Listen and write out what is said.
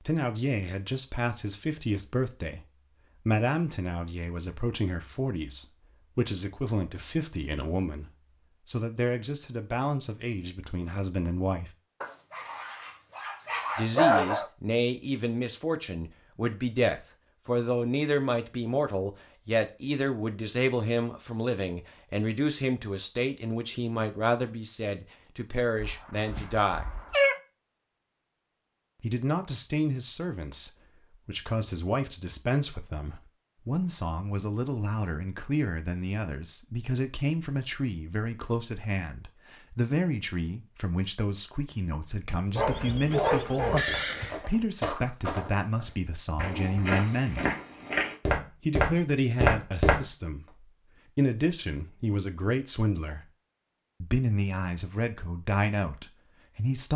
Thénardier had just passed his 50th birthday. Madame Thénardier was approaching her 40s, which is equivalent to 50 in a woman, so that there existed a balance of age between husband and wife. Disease, nay, even misfortune, would be death, for though neither might be mortal, yet either would disable him from living, and reduce him to a state in which he might rather be said to perish than to die. He did not disdain his servants, which caused his wife to dispense with them. One song was a little louder and clearer than the others, because it came from a tree very close at hand, the very tree from which those squeaky notes had come just a few minutes before. Peter suspected that that must be the song Jenny Wren meant. He declared that he had a system. In addition, he was a great swindler. Bin in the eyes of Redcoat died out, and he stopped